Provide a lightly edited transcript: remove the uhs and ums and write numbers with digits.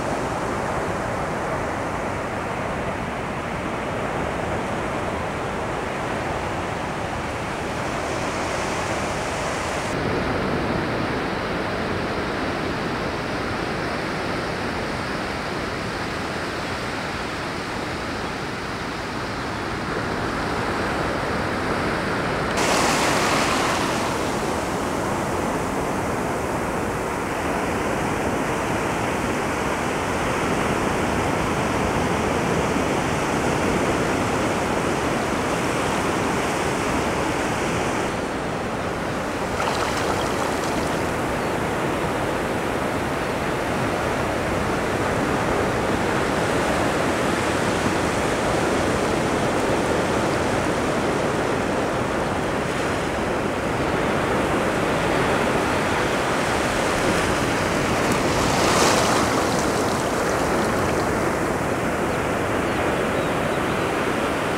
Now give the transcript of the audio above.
(no speech)